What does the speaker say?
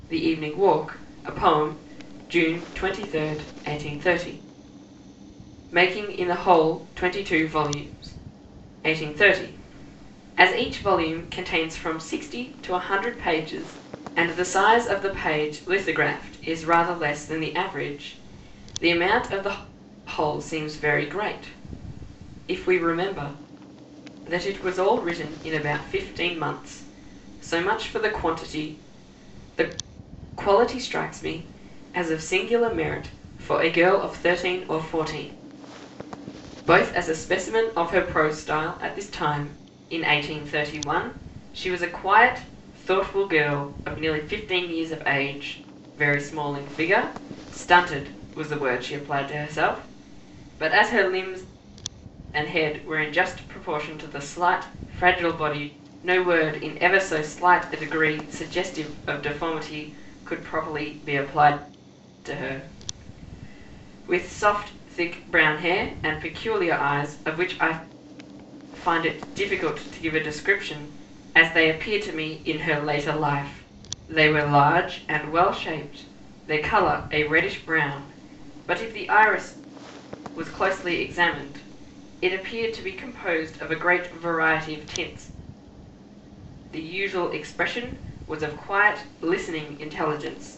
The Evening Walk, a poem, June 23, 1830. Making in the whole 22 volumes, 1830. As each volume contains from 60 to 100 pages, and the size of the page lithographed is rather less than the average, the amount of the whole seems very great, if we remember that it was all written in about 15 months. So much for the quantity. The quality strikes me as of singular merit for a girl of 13 or 14, both as a specimen of her prose style at this time. In 1831, she was a quiet, thoughtful girl of nearly 15 years of age, very small in figure, stunted was the word she applied to herself, but as her limbs and head were in just proportion to the slight, fragile body, no word in ever so slight a degree suggestive of deformity could properly be applied to her. With soft, thick brown hair and peculiar eyes, of which I find it difficult to give a description, as they appear to me in her later life. They were large and well-shaped, their colour a reddish-brown, but if the iris was closely examined, it appeared to be composed of a great variety of tints. The usual expression was of quiet, listening intelligence,